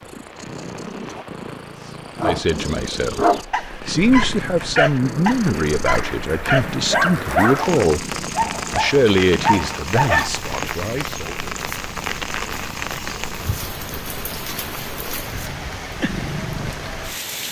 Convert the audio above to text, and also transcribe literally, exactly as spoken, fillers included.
I said to myself, seems to have some memory about it I can't distinctly recall. Surely it is the very spot where I saw it.